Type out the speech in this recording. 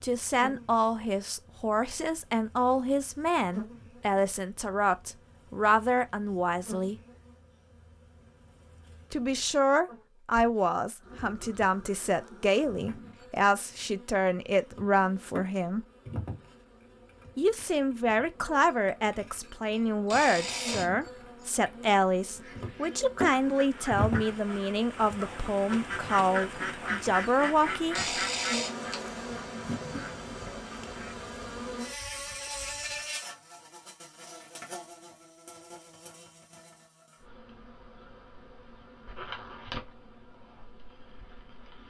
to send all his horses and all his men, Alice interrupted, rather unwisely. To be sure I was, Humpty Dumpty said gaily, as she turned it round for him. You seem very clever at explaining words, sir, said Alice. Would you kindly tell me the meaning of the poem called Jabberwocky?